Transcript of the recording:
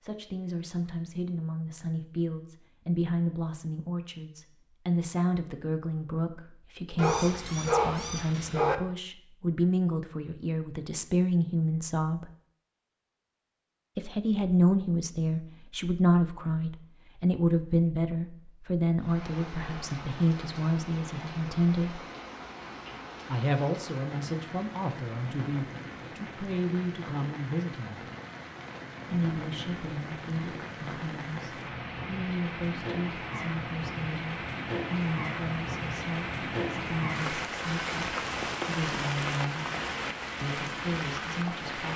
Such things are sometimes hidden among the sunny fields and behind the blossoming orchards; and the sound of the gurgling brook, if you came close to one spot behind a small bush, would be mingled for your ear with a despairing human sob. If Hetty had known he was there, she would not have cried, and it would have been better, for then Arthur would perhaps have behaved as wisely as he had intended. I have also a message from Arthur unto thee, to pray thee to come and visit him. He may be a shepherd in the field, and who knows? He may be the first Duke, some first lady, he may be Ferris himself, sipping on his smoky. It is all I know. David Ferris is not just